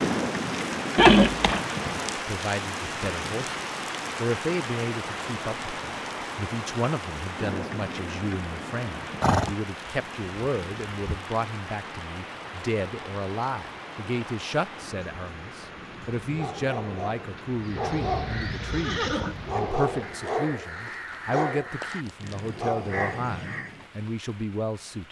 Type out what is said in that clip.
provided with better horses, or if they had been able to keep up with them. If each one of them had done as much as you and your friend, you would have kept your word and would have brought him back to me, dead or alive. The gate is shut, said Aramis, but if these gentlemen like a cool retreat under the trees in perfect seclusion, I will get the key from the Hotel de Rohan, and we shall be well suited.